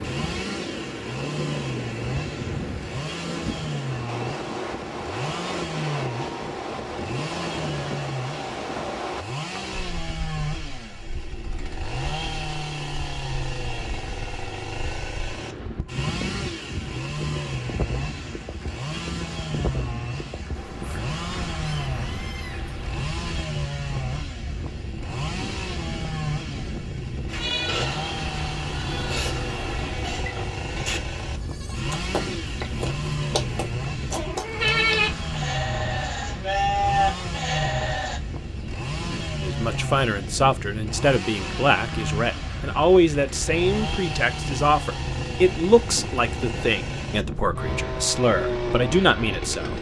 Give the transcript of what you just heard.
Much finer and softer, and instead of being black is red. And always that same pretext is offered. It looks like the thing at the poor creature, a slur, but I do not mean it so.